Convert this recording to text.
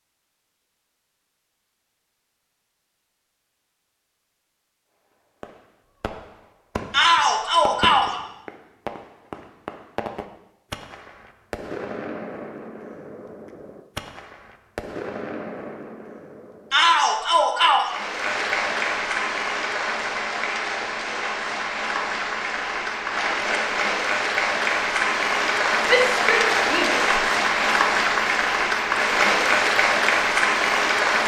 (no speech)